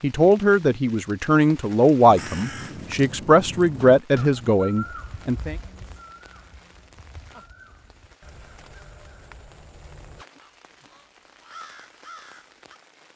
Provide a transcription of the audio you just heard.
He told her that he was returning to Low Wycombe. She expressed regret at his going and thanked